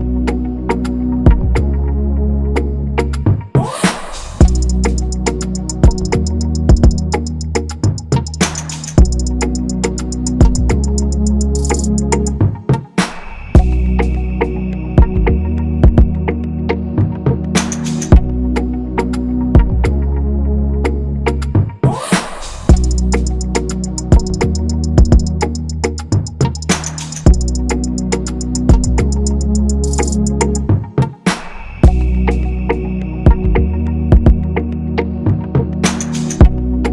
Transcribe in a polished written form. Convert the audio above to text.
(no speech)